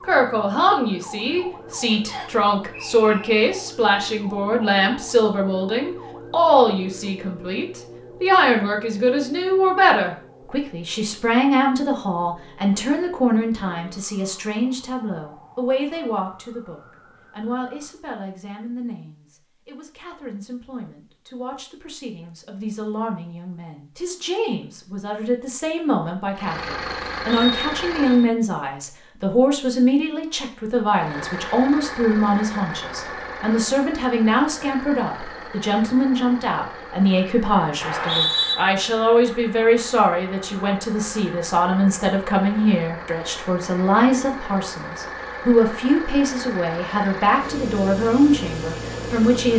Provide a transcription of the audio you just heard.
Kirkle hung, you see. Seat, trunk, sword case, splashing board, lamp, silver molding. All you see complete. The ironwork is good as new or better. Quickly she sprang out into the hall and turned the corner in time to see a strange tableau. Away they walked to the book, and while Isabella examined the names, it was Catherine's employment to watch the proceedings of these alarming young men. "'Tis James," was uttered at the same moment by Catherine, and on catching the young men's eyes, the horse was immediately checked with a violence which almost threw him on his haunches, and the servant having now scampered up, the gentleman jumped out, and the equipage was delivered. "I shall always be very sorry that you went to the sea this autumn instead of coming here," stretched towards Eliza Parsons, who a few paces away had her back to the door of her own chamber, from which he